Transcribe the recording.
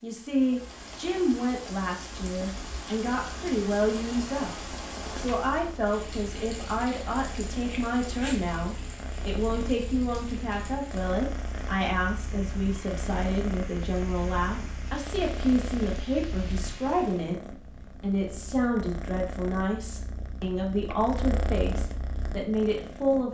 You see, Jim went last year and got pretty well used up, so I felt as if I'd ought to take my turn now. It won't take you long to pack up, will it? I asked as we subsided with a general laugh. I see a piece in the paper describing it, and it sounded dreadful nice, of the altered face that made it full of